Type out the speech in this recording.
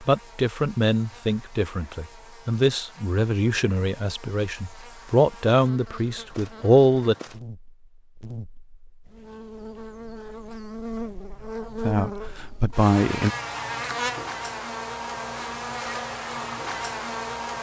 But different men think differently, and this revolutionary aspiration brought down the priest with all that... But by